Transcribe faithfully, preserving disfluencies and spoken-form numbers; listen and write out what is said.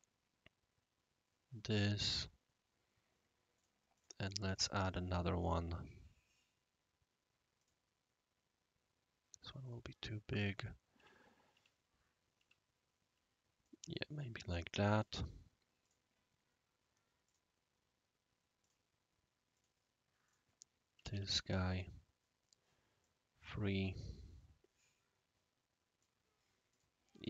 this, and let's add another one. This one will be too big. Yeah, maybe like that. This guy, free.